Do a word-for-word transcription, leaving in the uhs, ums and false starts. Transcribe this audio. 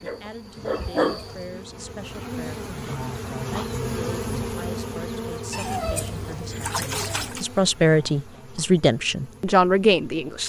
Added to their daily prayers, a special prayer for him. Night and day, his pious heart made supplication for his happiness, his prosperity, his redemption. John regained the English